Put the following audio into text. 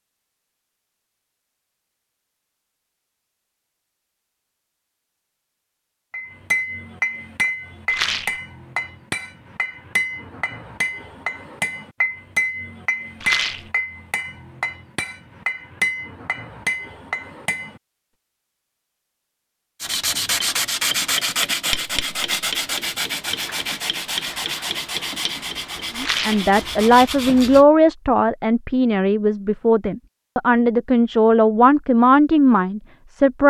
And that a life of inglorious toil and penury was before them, under the control of one commanding mind,